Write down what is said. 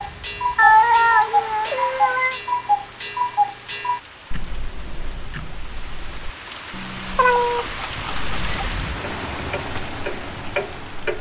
(no speech)